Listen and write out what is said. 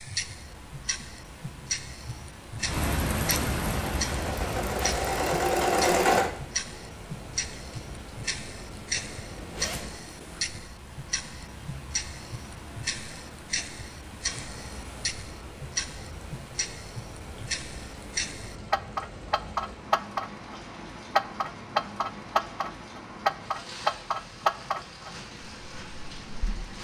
(no speech)